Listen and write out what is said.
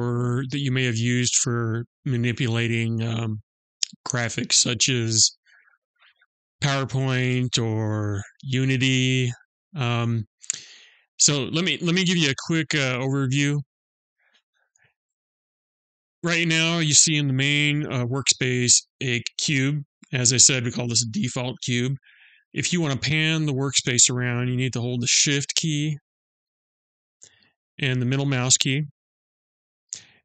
or that you may have used for manipulating graphics, such as PowerPoint or Unity. So let me give you a quick overview. Right now, you see in the main workspace a cube. As I said, we call this a default cube. If you want to pan the workspace around, you need to hold the Shift key and the middle mouse key.